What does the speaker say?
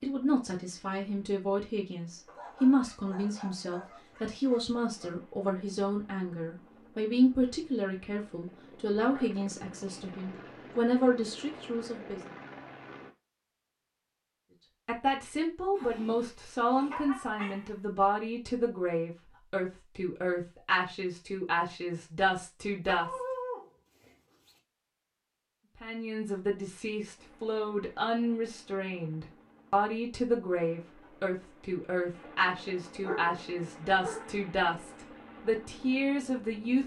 It would not satisfy him to avoid Higgins. He must convince himself that he was master over his own anger, by being particularly careful to allow Higgins access to him whenever the strict rules of business. At that simple but most solemn consignment of the body to the grave, earth to earth, ashes to ashes, dust to dust, companions of the deceased flowed unrestrained. Body to the grave, earth to earth, ashes to ashes, dust to dust. The tears of the youth